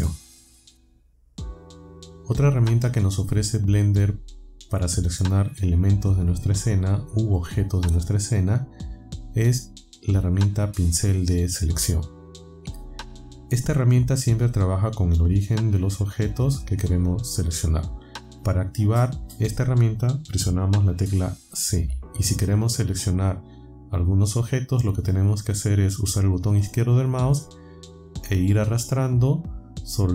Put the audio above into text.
Otra herramienta que nos ofrece Blender para seleccionar elementos de nuestra escena u objetos de nuestra escena es la herramienta pincel de selección. Esta herramienta siempre trabaja con el origen de los objetos que queremos seleccionar. Para activar esta herramienta presionamos la tecla C, y si queremos seleccionar algunos objetos lo que tenemos que hacer es usar el botón izquierdo del mouse e ir arrastrando sobre